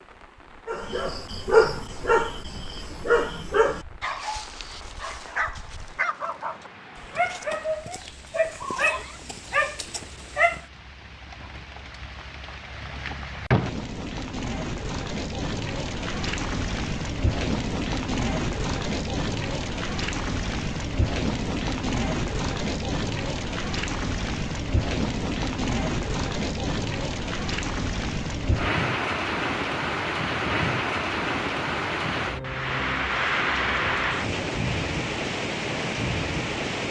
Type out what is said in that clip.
(no speech)